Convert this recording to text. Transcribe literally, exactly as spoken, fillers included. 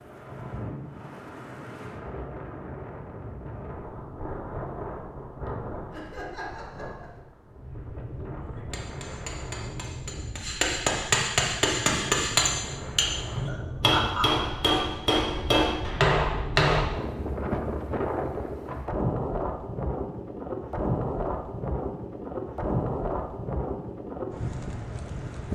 (no speech)